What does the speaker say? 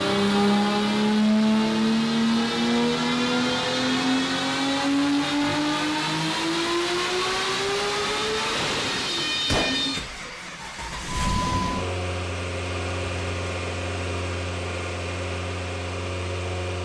(no speech)